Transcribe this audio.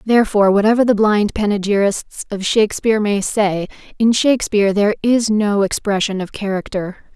Therefore, whatever the blind panegyrists of Shakespeare may say, in Shakespeare there is no expression of character.